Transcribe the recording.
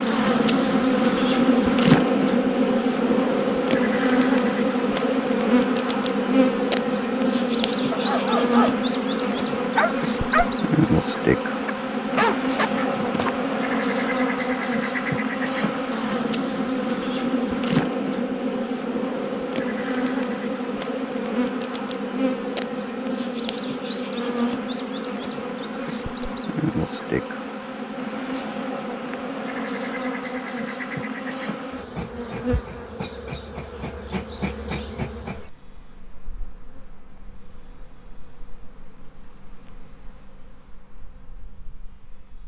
Stick. Stick.